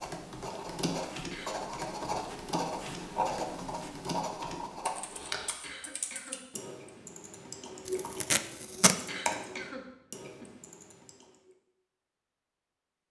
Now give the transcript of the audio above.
(no speech)